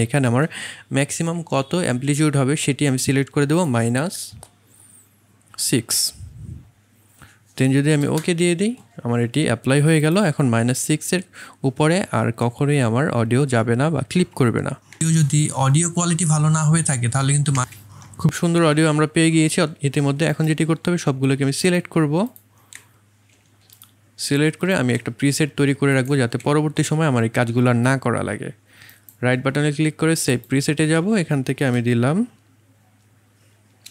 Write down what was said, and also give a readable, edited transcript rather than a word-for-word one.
এখানে আমার ম্যাক্সিমাম কত অ্যাম্পলিটিউড হবে সেটি আমি সিলেক্ট করে দেব -6 দেন যদি আমি ওকে দিয়ে দিই আমার এটি অ্যাপ্লাই হয়ে গেল এখন -6 এর উপরে আর কখনোই আমার অডিও যাবে না বা ক্লিপ করবে না যদি অডিও কোয়ালিটি ভালো না হয়ে থাকে তাহলে কিন্তু খুব সুন্দর অডিও আমরা পেয়ে গিয়েছি ইতিমধ্যে এখন যেটি করতে হবে সবগুলোকে আমি সিলেক্ট করব সিলেক্ট করে আমি একটা প্রিসেট তৈরি করে রাখবো যাতে পরবর্তী সময় আমার এই কাজগুলো না করা লাগে রাইট বাটনে ক্লিক করে সেভ প্রিসেটে যাব এখান থেকে আমি দিলাম